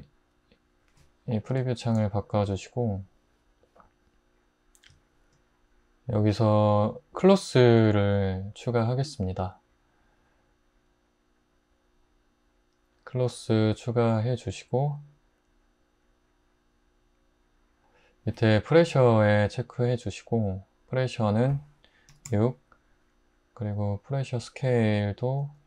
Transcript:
이 프리뷰 창을 바꿔주시고 여기서 클로스를 추가하겠습니다. 클로스 추가해 주시고 밑에 프레셔에 체크해 주시고 프레셔는 6 그리고 프레셔 스케일도